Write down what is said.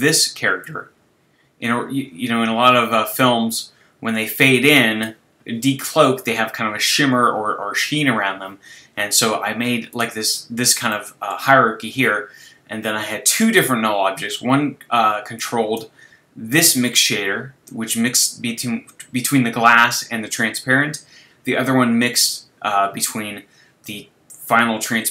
this character. In a lot of films, when they fade in, decloak, they have kind of a shimmer or sheen around them. And so I made like this kind of hierarchy here, and then I had two different null objects. One controlled this mix shader, which mixed between the glass and the transparent. The other one mixed between the final transparent